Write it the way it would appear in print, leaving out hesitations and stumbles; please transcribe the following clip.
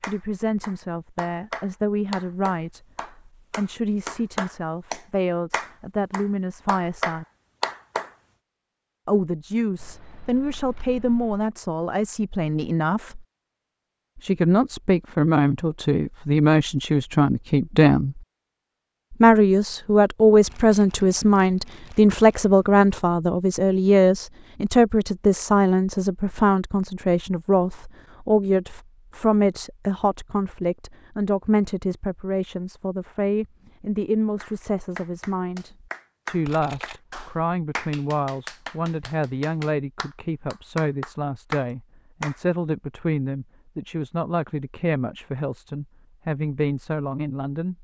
Should he present himself there as though he had a right, and should he seat himself, veiled, at that luminous fireside? "Oh, the deuce! Then we shall pay them more, that's all. I see plainly enough." She could not speak for a moment or two for the emotion she was trying to keep down. Marius, who had always present to his mind the inflexible grandfather of his early years, interpreted this silence as a profound concentration of wrath, augured from it a hot conflict, and augmented his preparations for the fray in the inmost recesses of his mind. She laughed, crying between whiles, wondered how the young lady could keep up so this last day, and settled it between them that she was not likely to care much for Helston, having been so long in London.